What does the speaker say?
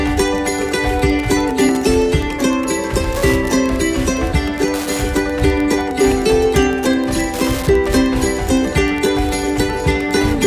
(no speech)